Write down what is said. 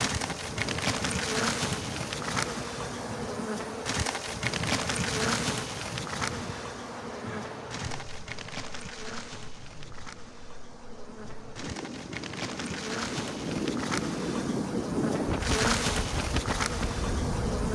(no speech)